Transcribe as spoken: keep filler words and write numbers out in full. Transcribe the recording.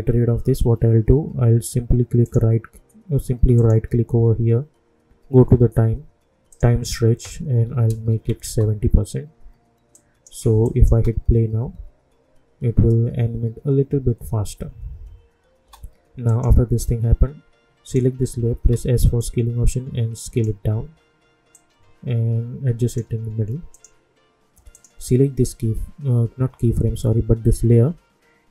get rid of this, what I'll do, I'll simply click right or simply right click over here, go to the time time stretch, and I'll make it seventy percent. So if I hit play now, it will animate a little bit faster. Now after this thing happened, select this layer, press S for scaling option and scale it down and adjust it in the middle. Select this key uh, not keyframe sorry but this layer